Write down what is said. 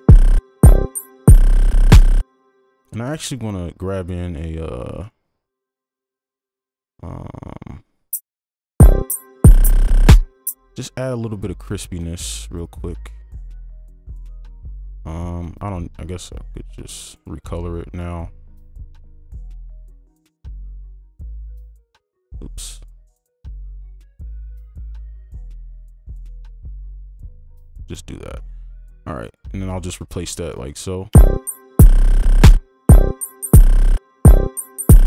I'm actually gonna grab in a just add a little bit of crispiness real quick. I guess I could just recolor it now. Oops. Just do that. All right, and then I'll just replace that like so.